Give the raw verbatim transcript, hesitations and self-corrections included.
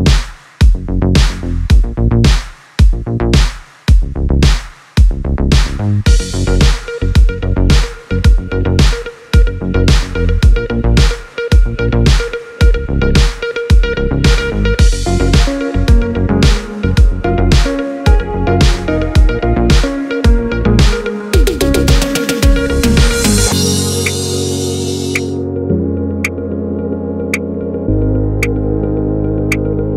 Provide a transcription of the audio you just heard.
(no speech)